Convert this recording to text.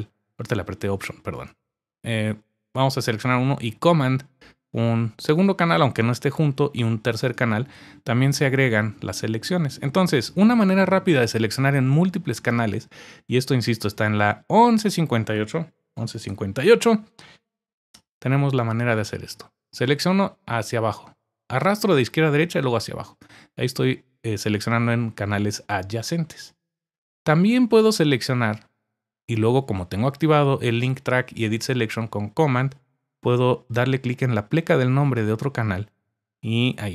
Ahorita le apreté Option, perdón. Vamos a seleccionar uno y Command, un segundo canal, aunque no esté junto, y un tercer canal. También se agregan las selecciones. Entonces, una manera rápida de seleccionar en múltiples canales, y esto, insisto, está en la 1158. Tenemos la manera de hacer esto. Selecciono hacia abajo. Arrastro de izquierda a derecha y luego hacia abajo. Ahí estoy seleccionando en canales adyacentes. También puedo seleccionar, y luego como tengo activado el Link Track y Edit Selection con Command, puedo darle clic en la pleca del nombre de otro canal y ahí